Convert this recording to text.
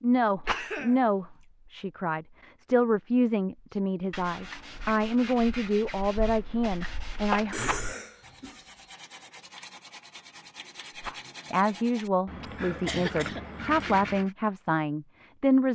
No, no, she cried, still refusing to meet his eyes. I am going to do all that I can, and As usual, Lucy answered, half laughing, half sighing, then